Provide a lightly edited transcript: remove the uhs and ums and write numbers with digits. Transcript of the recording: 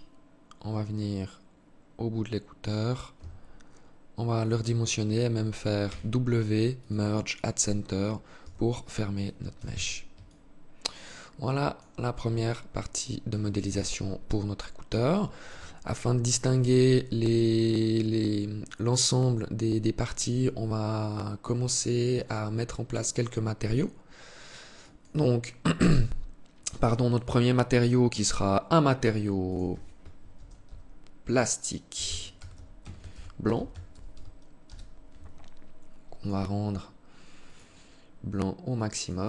On va venir au bout de l'écouteur. On va le redimensionner et même faire W, Merge, Add Center pour fermer notre mèche. Voilà la première partie de modélisation pour notre écouteur. Afin de distinguer l'ensemble des parties, on va commencer à mettre en place quelques matériaux. Donc, notre premier matériau qui sera un matériau plastique blanc. On va rendre blanc au maximum.